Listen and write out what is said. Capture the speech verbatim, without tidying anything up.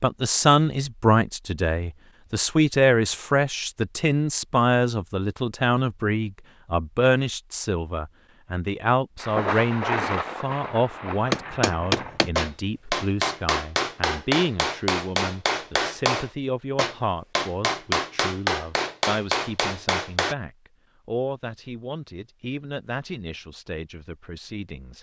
But the sun is bright to-day, the sweet air is fresh, the tin spires of the little town of Brieg are burnished silver, and the Alps are ranges of far-off white cloud in a deep blue sky. And being a true woman, the sympathy of your heart was with true love. I was keeping something back, or that he wanted even at that initial stage of the proceedings.